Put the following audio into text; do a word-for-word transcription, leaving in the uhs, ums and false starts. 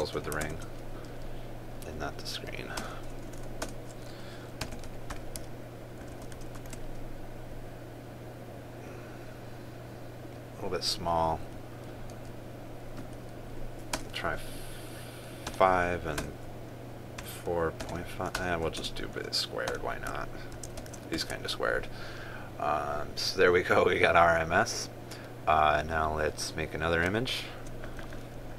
with the ring and not the screen. A little bit small. Try five and four point five. Eh, we'll just do it squared. Why not? He's kind of squared. Um, so there we go. We got R M S. Uh, now let's make another image.